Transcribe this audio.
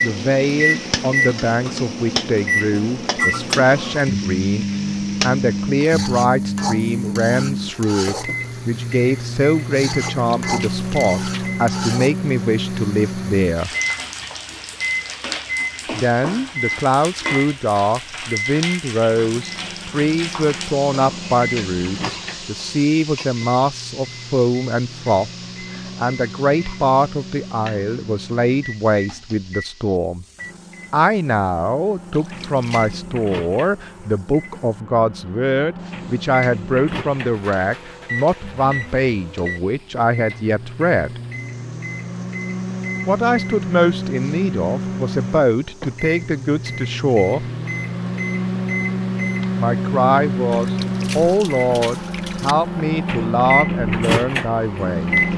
The vale on the banks of which they grew was fresh and green, and a clear bright stream ran through it, which gave so great a charm to the spot as to make me wish to live there. Then the clouds grew dark, the wind rose, trees were torn up by the roots, the sea was a mass of foam and froth, and a great part of the isle was laid waste with the storm. I now took from my store the book of God's word, which I had brought from the wreck, not one page of which I had yet read. What I stood most in need of was a boat to take the goods to shore. My cry was, "O Lord, help me to love and learn thy way."